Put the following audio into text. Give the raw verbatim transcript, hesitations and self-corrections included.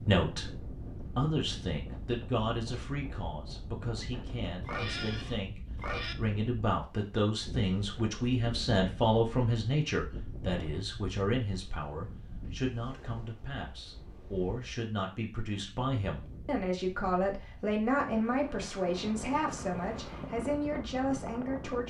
Note: others think that God is a free cause because he can, as they think, bring it about that those things which we have said follow from his nature, that is, which are in his power, should not come to pass, or should not be produced by him. And as you call it, lay not in my persuasions half so much as in your jealous anger towards